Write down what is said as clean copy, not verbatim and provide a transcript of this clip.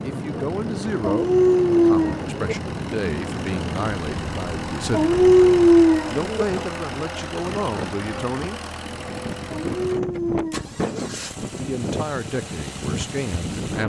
If you go into zero, common expression of the day for being annihilated by the syndrome. Don't wait, I'm going to let you go alone, will you, Tony? The entire decade were scanned and